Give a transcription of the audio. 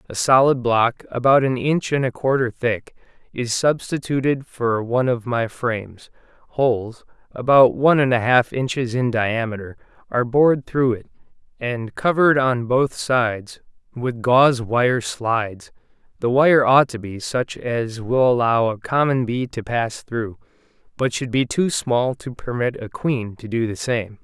A solid block, about 1.25 inches thick, is substituted for one of my frames. Holes, about 1.5 inches in diameter, are bored through it, and covered on both sides with gauze wire slides. The wire ought to be such as will allow a common bee to pass through, but should be too small to permit a queen to do the same.